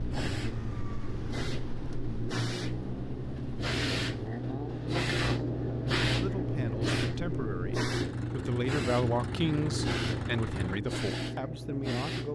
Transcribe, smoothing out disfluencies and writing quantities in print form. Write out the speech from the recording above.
Little panels were temporary, with the later Valois kings and with Henry IV. Happens to me, I have to go